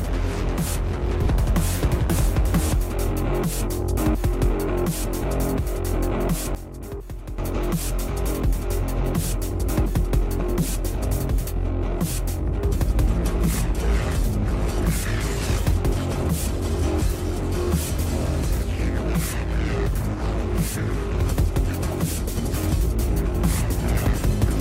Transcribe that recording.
(no speech)